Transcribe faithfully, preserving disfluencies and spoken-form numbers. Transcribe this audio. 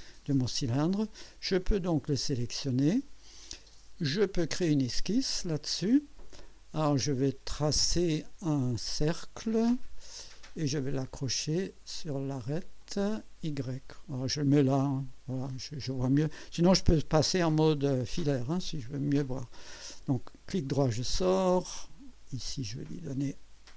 de mon cylindre. Je peux donc le sélectionner. Je peux créer une esquisse là-dessus. Alors je vais tracer un cercle et je vais l'accrocher sur l'arête Y. Alors je le mets là, hein. Voilà, je, je vois mieux. Sinon je peux passer en mode filaire hein, si je veux mieux voir. Donc clic droit, je sors. Ici je vais lui donner